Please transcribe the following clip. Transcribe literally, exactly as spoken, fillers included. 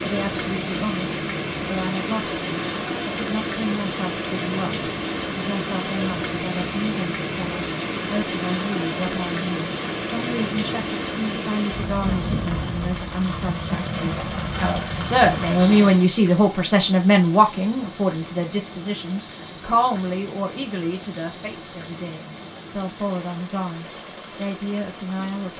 To be absolutely honest, but I have lost him. I could not bring myself to give him up, because I felt enough that I left him to start, hoping I knew what I knew. For some reason, Shepard seemed to find the cigar industry most unsatisfactory. How absurd, Naomi, when you see the whole procession of men walking, according to their dispositions, calmly or eagerly to their fate every day. Fell forward on his arms. The idea of denial or